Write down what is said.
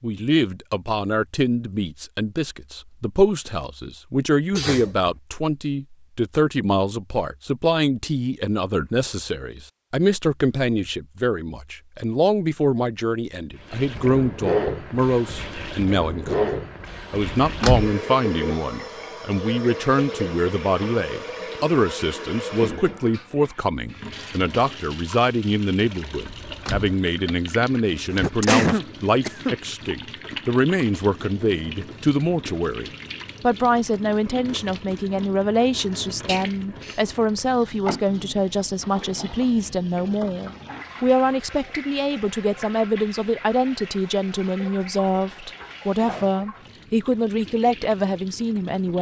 We lived upon our tinned meats and biscuits. The post houses, which are usually about 20 to 30 miles apart, supplying tea and other necessaries. I missed our companionship very much, and long before my journey ended, I had grown dull, morose, and melancholy. I was not long in finding one, and we returned to where the body lay. Other assistance was quickly forthcoming, and a doctor residing in the neighborhood, having made an examination and pronounced life extinct, the remains were conveyed to the mortuary. But Bryce had no intention of making any revelations just then. As for himself, he was going to tell just as much as he pleased and no more. "We are unexpectedly able to get some evidence of the identity, gentlemen," he observed. "Whatever? He could not recollect ever having seen him anywhere